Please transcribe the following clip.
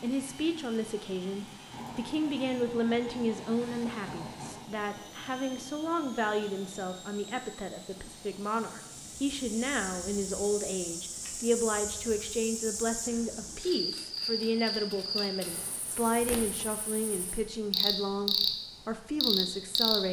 In his speech on this occasion, the king began with lamenting his own unhappiness, that, having so long valued himself on the epithet of the Pacific monarch, he should now, in his old age, be obliged to exchange the blessing of peace for the inevitable calamity, sliding and shuffling and pitching headlong, our feebleness accelerated.